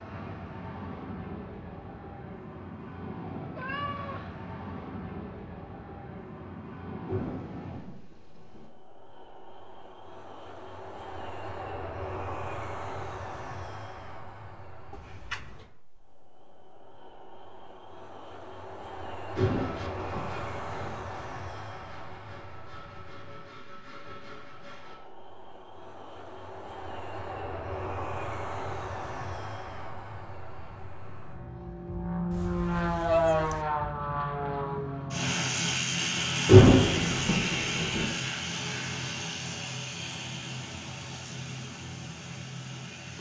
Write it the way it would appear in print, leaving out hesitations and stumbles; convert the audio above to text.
(no speech)